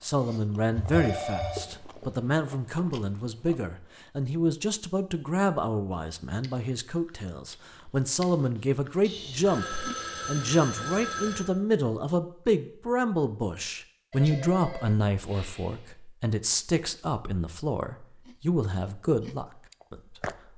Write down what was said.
Solomon ran very fast, but the man from Cumberland was bigger, and he was just about to grab our wise man by his coattails when Solomon gave a great jump and jumped right into the middle of a big bramble bush. When you drop a knife or fork and it sticks up in the floor, you will have good luck.